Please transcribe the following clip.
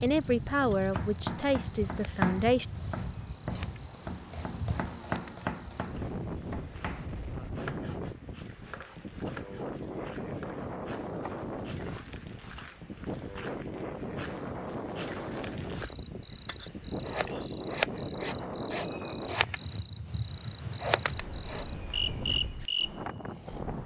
in every power of which taste is the foundation.